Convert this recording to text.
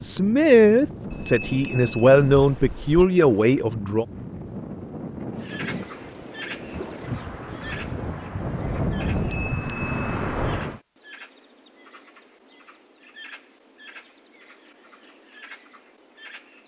Smith, said he in his well-known peculiar way of drawing.